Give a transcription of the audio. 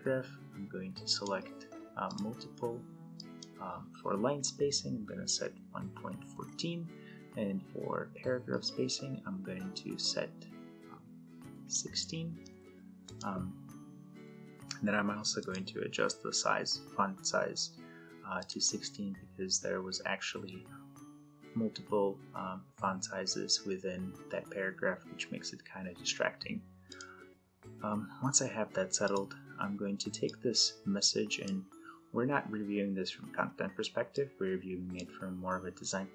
perspective, I'm going to select multiple. For line spacing, I'm going to set 1.14, and for paragraph spacing, I'm going to set 16. Then I'm also going to adjust the font size to 16 because there was actually multiple font sizes within that paragraph, which makes it kind of distracting. Once I have that settled, I'm going to take this message, and we're not reviewing this from content perspective, we're reviewing it from more of a design